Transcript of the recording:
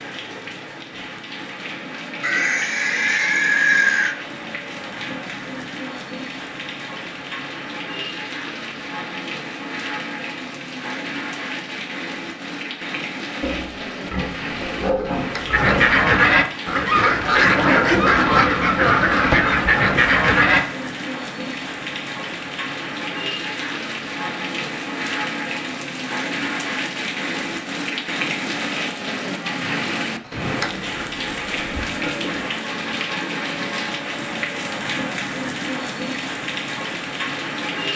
(no speech)